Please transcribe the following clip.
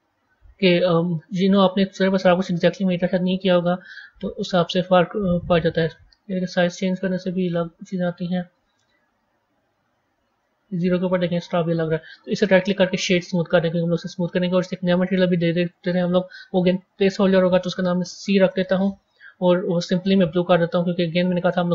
कि आपने सर्वर सारा कुछ एग्जैक्टली मीटर शायद नहीं किया होगा, तो उस हिसाब से फर्क पड़ जाता है। साइज चेंज करने से भी अलग चीज़ें आती हैं। 0 के ऊपर देखें स्टार भी लग रहा है, तो इसे राइट क्लिक करके शेड स्मूथ कर देंगे हम लोग, स्मूथ करेंगे। और इसे एक नया मटेरियल भी दे देते हैं हम लोग, वो अगेन प्लेस होल्डर होगा, तो उसका नाम मैं C रख देता हूँ और वो सिंपली मैं ब्लू कर देता हूँ, क्योंकि अगेन मैंने कहा था हम लोग